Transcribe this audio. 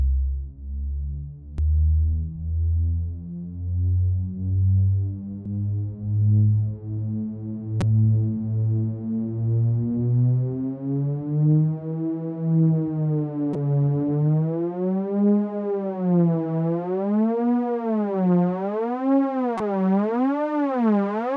(no speech)